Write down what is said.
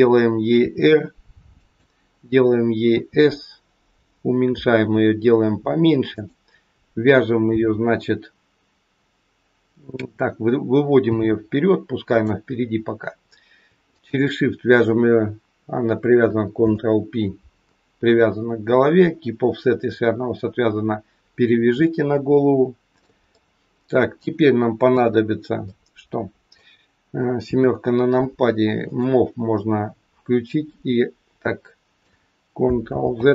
Делаем ER, делаем ES, уменьшаем ее, делаем поменьше. Вяжем ее, значит, так, выводим ее вперед, пускай она впереди пока. Через Shift вяжем ее, она привязана к Ctrl-P, привязана к голове. Keep Offset, если она у вас отвязана, перевяжите на голову. Так, теперь нам понадобится, что? Семерка на нампаде, MOV можно включить и так, Ctrl-Z.